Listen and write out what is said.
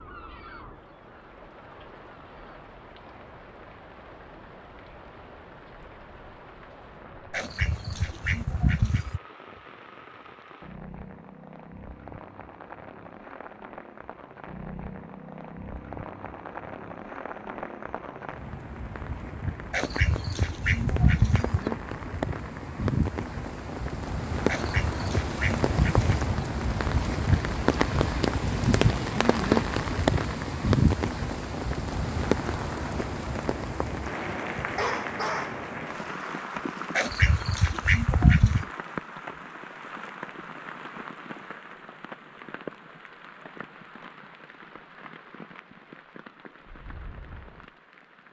(no speech)